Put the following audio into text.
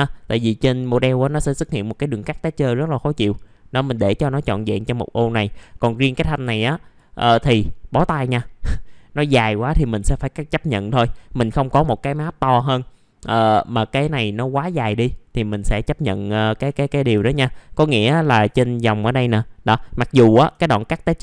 Tại vì trên model nó sẽ xuất hiện một cái đường cắt texture rất là khó chịu. Đó, mình để cho nó trọn vẹn trong một ô này. Còn riêng cái thanh này thì bó tay nha. Nó dài quá thì mình sẽ phải chấp nhận thôi. Mình không có một cái map to hơn. Mà cái này nó quá dài đi thì mình sẽ chấp nhận cái điều đó nha. Có nghĩa là trên dòng ở đây nè. Đó, mặc dù cái đoạn cắt texture